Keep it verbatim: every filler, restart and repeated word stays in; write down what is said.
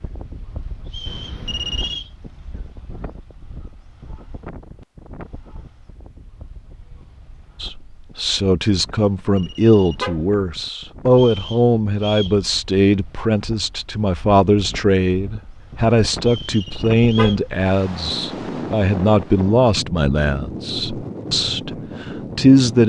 So 'tis come from ill to worse. Oh, at home had I but stayed, prenticed to my father's trade, had I stuck to plane and ads, I had not been lost, my lads. 'Tis that